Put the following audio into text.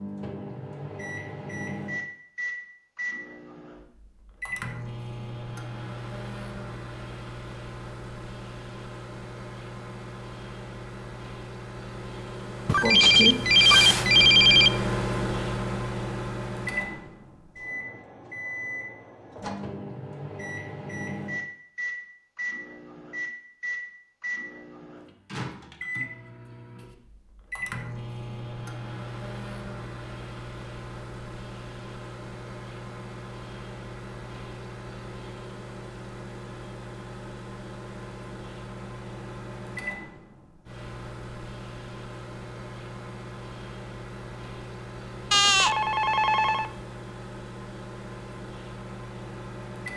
(no speech)